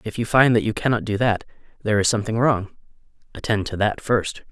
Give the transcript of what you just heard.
If you find that you cannot do that, there is something wrong. Attend to that first.